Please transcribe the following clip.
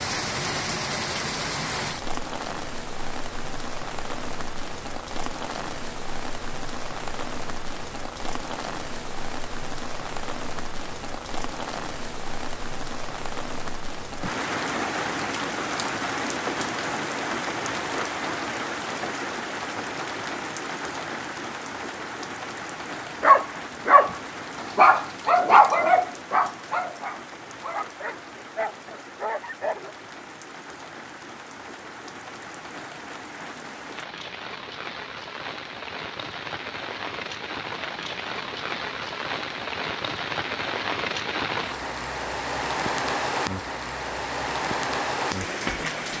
(no speech)